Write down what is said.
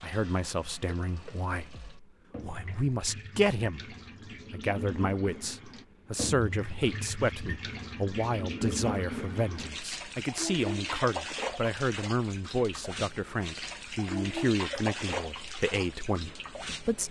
I heard myself stammering, Why, we must get him. I gathered my wits. A surge of hate swept me, a wild desire for vengeance. I could see only Carter, but I heard the murmuring voice of Dr. Frank through the interior connecting board, the A-20. Let's